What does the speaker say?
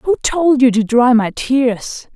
Who told you to dry my tears?